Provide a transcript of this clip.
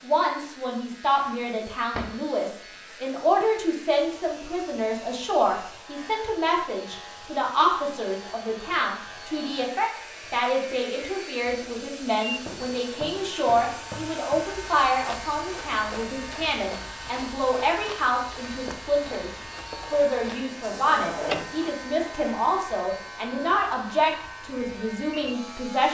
Once, when he stopped near the town of Lewis, in order to send some prisoners ashore, he sent a message to the officers of the town to the effect that if they interfered with his men when they came ashore, he would open fire upon the town with his cannon and blow every house into splinters. Further use about it, he dismissed him also, and did not object to his resuming possession